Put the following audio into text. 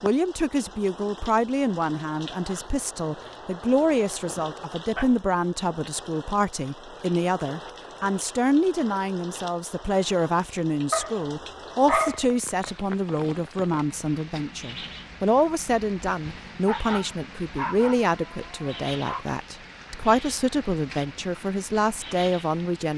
William took his bugle proudly in one hand and his pistol, the glorious result of a dip in the bran tub at a school party, in the other, and sternly denying themselves the pleasure of afternoon school, off the two set upon the road of romance and adventure. When all was said and done, no punishment could be really adequate to a day like that. Quite a suitable adventure for his last day of unregenerate